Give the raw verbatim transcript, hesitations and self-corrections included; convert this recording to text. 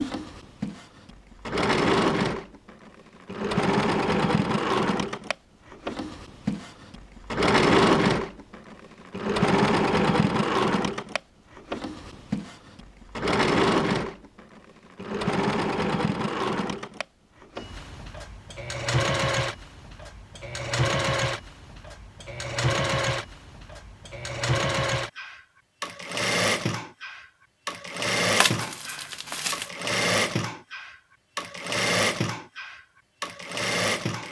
(no speech)